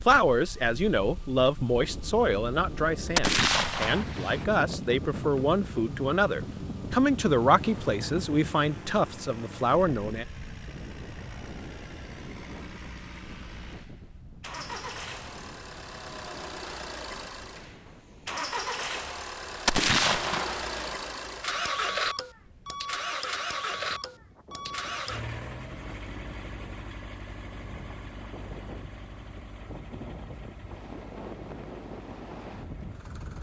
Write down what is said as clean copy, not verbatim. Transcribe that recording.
Flowers, as you know, love moist soil and not dry sand. And, like us, they prefer one food to another. Coming to the rocky places, we find tufts of the flower known as